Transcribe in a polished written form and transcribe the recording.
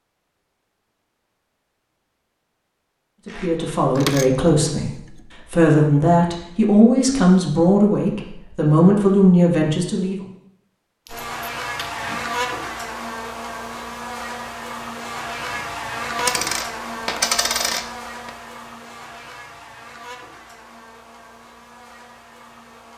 Appear to follow it very closely. Further than that, he always comes broad awake the moment Volumnia ventures to leave.